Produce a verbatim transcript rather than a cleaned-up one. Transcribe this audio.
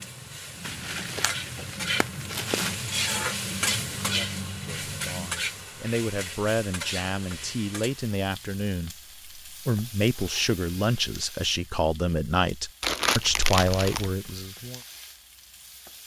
And they would have bread and jam and tea late in the afternoon, or maple sugar lunches, as she called them, at night. March twilight where it was warm.